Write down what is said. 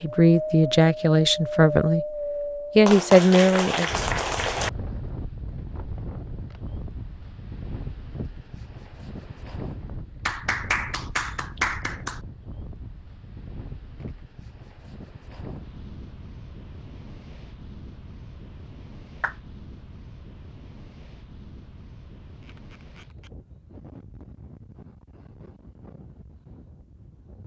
He breathed the ejaculation fervently. "Yeah," he said merely